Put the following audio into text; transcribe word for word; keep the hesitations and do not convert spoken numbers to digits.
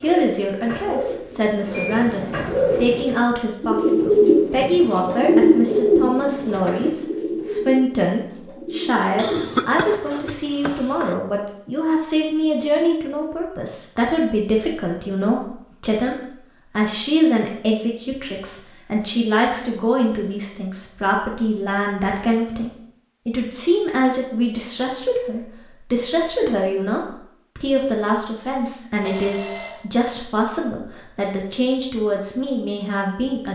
"Here is your address," said Mister Brandon, taking out his pocketbook. "Peggy Walker at Mister Thomas Lorry's, Swinton shire. I was going to see you tomorrow, but you have saved me a journey to no purpose." "That would be difficult, you know, Cheetham, as she is an executrix, and she likes to go into these things, property, land, that kind of thing. It would seem as if we distrusted her. Distrusted her, you know. Guilty of the last offence, and it is just possible that the change towards me may have been a